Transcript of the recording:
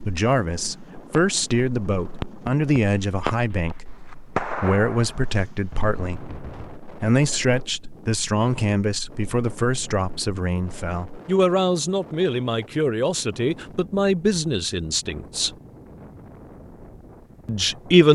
The Jarvis first steered the boat under the edge of a high bank, where it was protected partly, and they stretched the strong canvas before the first drops of rain fell. You arouse not merely my curiosity, but my business instincts. Even